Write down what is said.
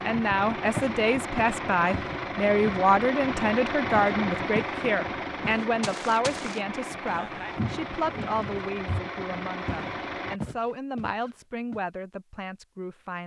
And now, as the days passed by, Mary watered and tended her garden with great care, and when the flowers began to sprout, she plucked all the weeds that grew among them. And so in the mild spring weather the plants grew fine.